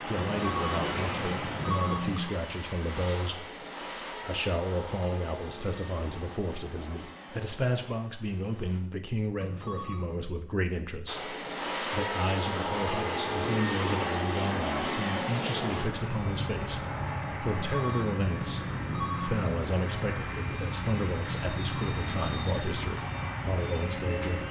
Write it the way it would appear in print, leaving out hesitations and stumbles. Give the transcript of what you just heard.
delighted without answer, beyond a few scratches from the bows. A shower of falling apples testifying to the force of his leap. The dispatch box being opened, the king read for a few moments with great interest. The eyes of the whole house, including those of Andrew Donlad, being anxiously fixed upon his face, for terrible events fell as unexpectedly as thunderbolts at this critical time in brought history, thought a Lawrence Dozier.